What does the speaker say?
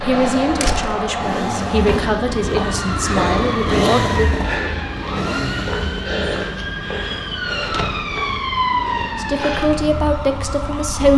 He resumed his childish ways. He recovered his innocent smile with the difficulty about Dexter from the